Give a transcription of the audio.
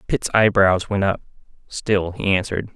Pitt's eyebrows went up. Still, he answered,